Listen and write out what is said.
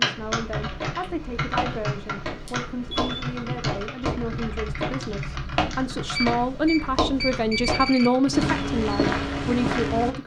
now and then, as they take a diversion, one comes easily in their way and is no hindrance to business. And such small, unimpassioned revenges have an enormous effect in life, running through all the